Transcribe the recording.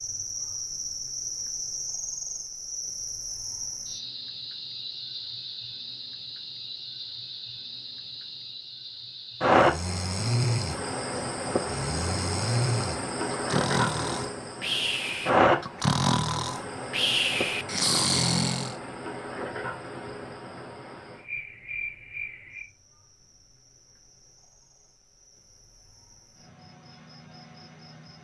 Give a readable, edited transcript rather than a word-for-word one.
(no speech)